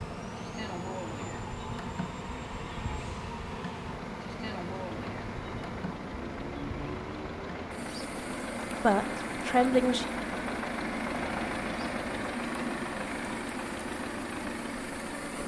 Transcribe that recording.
But, trembling